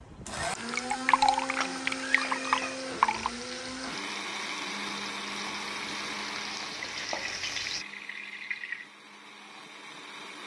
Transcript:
(no speech)